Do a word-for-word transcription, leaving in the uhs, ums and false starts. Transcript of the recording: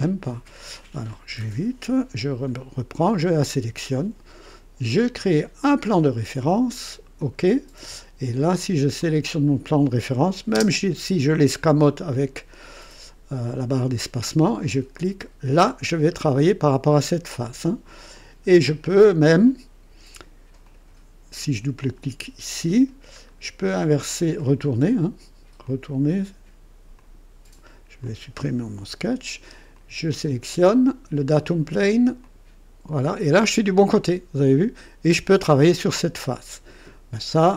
Même pas. Alors j'évite, je reprends, je la sélectionne, je crée un plan de référence, ok, et là si je sélectionne mon plan de référence, même si je l'escamote avec euh, la barre d'espacement, et je clique, là je vais travailler par rapport à cette face, hein, et je peux même, si je double-clique ici, je peux inverser, retourner, hein, retourner, je vais supprimer mon sketch, je sélectionne le datum plane, voilà, et là je suis du bon côté, vous avez vu, et je peux travailler sur cette face. Mais ça,